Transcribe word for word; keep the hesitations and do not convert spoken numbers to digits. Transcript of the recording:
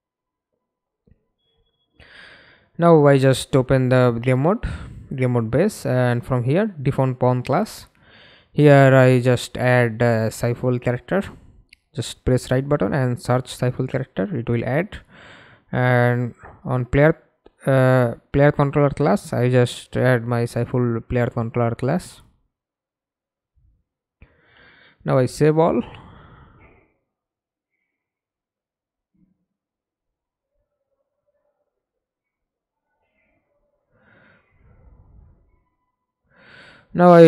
Now I just open the remote remote base, and from here define pawn class. Here I just add uh, Saiful character. Just press right button and search Saiful character, it will add. And on player uh, player controller class, I just add my Saiful player controller class. Now I save all. Now I